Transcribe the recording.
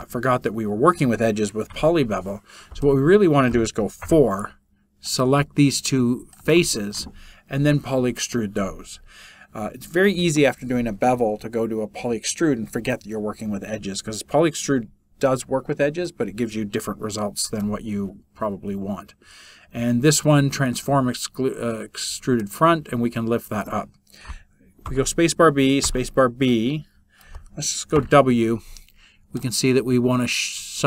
forgot that we were working with edges with polybevel. So what we really want to do is go 4, select these 2 faces, and then polyextrude those. It's very easy after doing a bevel to go to a polyextrude and forget that you're working with edges, because polyextrude does work with edges, but it gives you different results than what you probably want. And this one, transform extruded front, and we can lift that up. We go spacebar B, let's just go W. We can see that we want to